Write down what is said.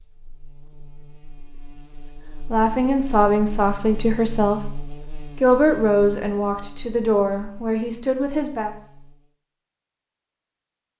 Laughing and sobbing softly to herself, Gilbert rose and walked to the door, where he stood with his back